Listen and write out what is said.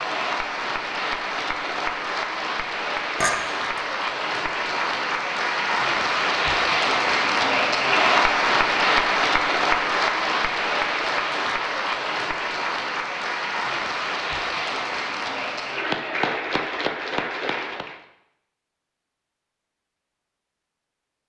(no speech)